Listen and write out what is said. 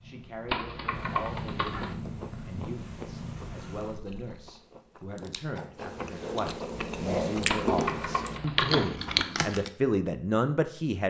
She carried with her all her women and youths, as well as the nurse, who had returned after their flight and resumed her office, and a filly that none but he had